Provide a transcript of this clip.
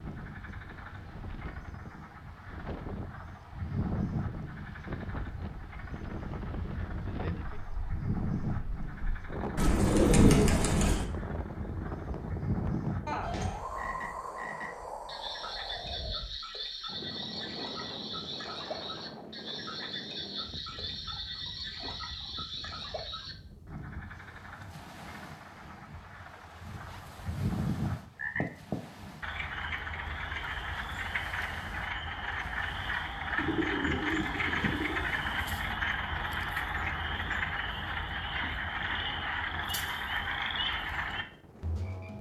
(no speech)